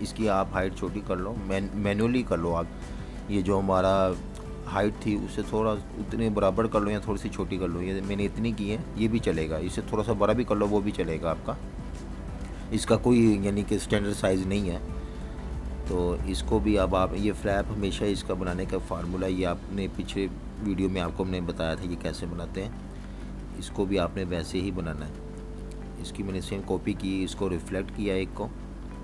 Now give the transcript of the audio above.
इसकी आप हाइट छोटी कर लो, मैनुअली कर लो आप। ये जो हमारा हाइट थी उससे थोड़ा उतने बराबर कर लो या थोड़ी सी छोटी कर लो। ये मैंने इतनी की है, ये भी चलेगा। इससे थोड़ा सा बड़ा भी कर लो, वो भी चलेगा आपका। इसका कोई यानी कि स्टैंडर्ड साइज़ नहीं है। तो इसको भी अब आप ये फ्लैप हमेशा इसका बनाने का फार्मूला ये आपने पिछले वीडियो में आपको हमने बताया था ये कैसे बनाते हैं। इसको भी आपने वैसे ही बनाना है। इसकी मैंने सेम कॉपी की, इसको रिफ्लेक्ट किया एक को,